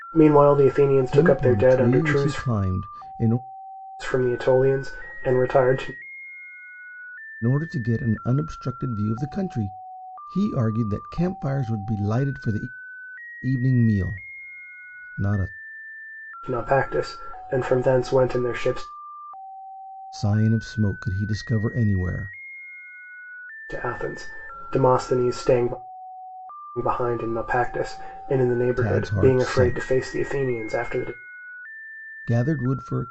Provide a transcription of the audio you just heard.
Meanwhile, the Athenians took up their dead under truce from the Aetolians and retired in order to get an unobstructed view of the country. He argued that campfires would be lighted for the evening meal. Naupactus, and from thence went in their ships. Sign of smoke could he discover anywhere. To Athens, Demosthenes staying behind in Naupactus and in the neighborhood, being afraid to face the Athenians after the gathered wood for